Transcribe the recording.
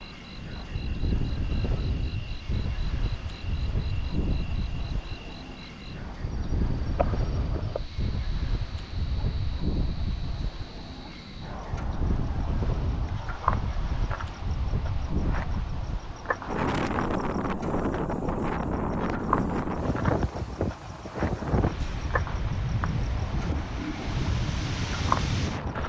(no speech)